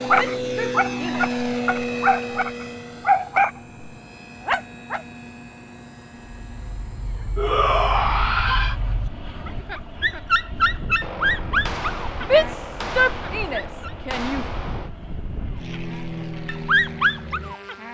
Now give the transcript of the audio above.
Mr. Penis, can you...